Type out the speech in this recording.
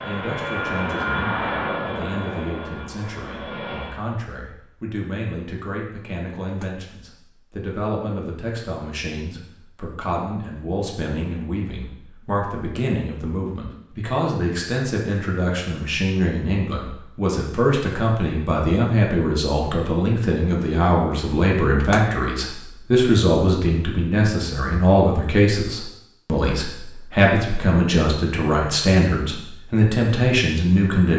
Industrial changes in England at the end of the 18th century, on the contrary, were due mainly to great mechanical inventions. The development of the textile machines for cotton and wool spinning and weaving marked the beginning of the movement. Because the extensive introduction of machinery in England was at first accompanied by the unhappy result of a lengthening of the hours of labor in factories, this result was deemed to be necessary in all other cases. Habits become adjusted to right standards, and the temptations in new conditions